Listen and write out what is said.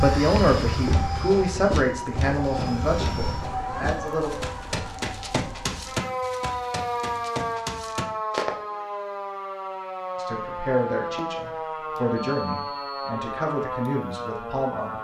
But the owner of the heap coolly separates the cannibal from the vegetable, adds a little... to prepare their chicha for the journey, and to cover the canoes with palm oil.